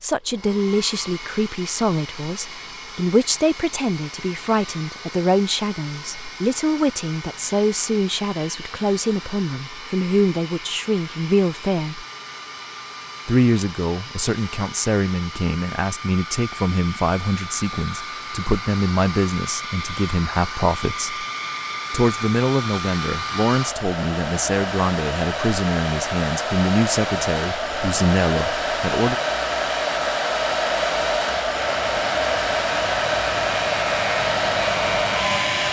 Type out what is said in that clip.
Such a deliciously creepy song it was, in which they pretended to be frightened at their own shadows, little witting that so soon shadows would close in upon them, from whom they would shrink in real fear. 3 years ago, a certain Count Seriman came and asked me to take from him 500 sequins, to put them in my business, and to give him half profits. Towards the middle of November, Lawrence told me that Messer Grande had a prisoner in his hands whom the new secretary, Businello, had ordered